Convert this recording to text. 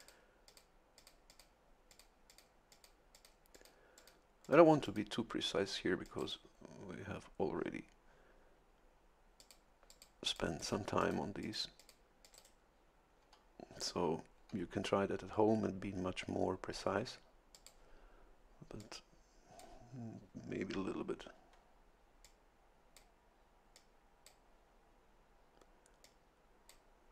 I don't want to be too precise here because we have already spent some time on these. So you can try that at home and be much more precise, but maybe a little bit.